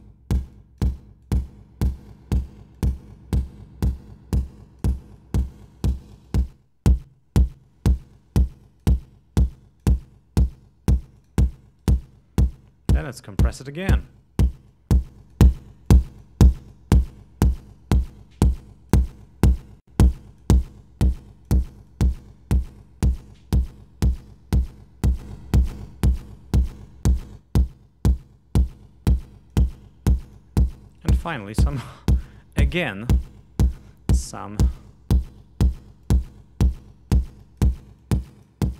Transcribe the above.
Then let's compress it again. And finally some